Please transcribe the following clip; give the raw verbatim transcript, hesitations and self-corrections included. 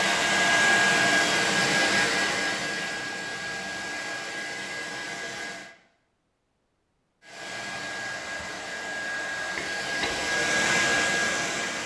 (no speech)